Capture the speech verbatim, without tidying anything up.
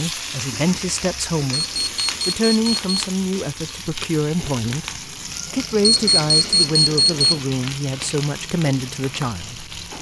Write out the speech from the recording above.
as he bent his steps homeward, returning from some new effort to procure employment, Kit raised his eyes to the window of the little room he had so much commended to the child,